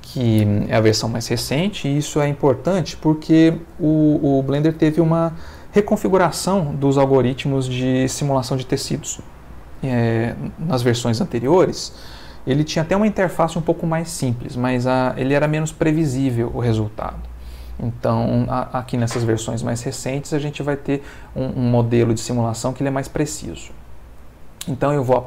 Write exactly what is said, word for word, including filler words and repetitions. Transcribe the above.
que é a versão mais recente, e isso é importante porque o, o Blender teve uma reconfiguração dos algoritmos de simulação de tecidos. É, nas versões anteriores, ele tinha até uma interface um pouco mais simples, mas a, ele era menos previsível o resultado. Então, a, aqui nessas versões mais recentes, a gente vai ter um, um modelo de simulação que ele é mais preciso. Então, eu vou